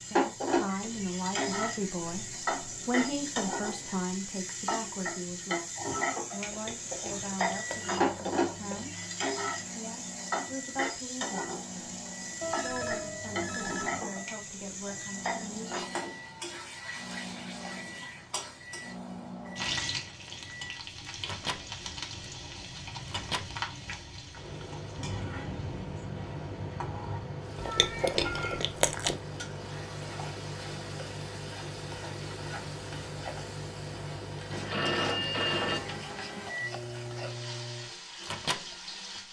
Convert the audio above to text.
I in the life of every boy, when he for the first time takes the backward view of life. Your life is still bound up to the life of this town. Yes, he was about to leave now. Though with some assistance there had hoped to get work on the music.